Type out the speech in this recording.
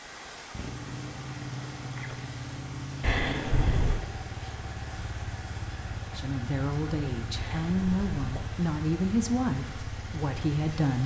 Of their old age, Alan no one, not even his wife, what he had done.